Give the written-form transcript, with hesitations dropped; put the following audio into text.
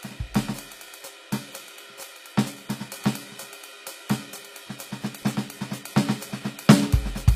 (no speech)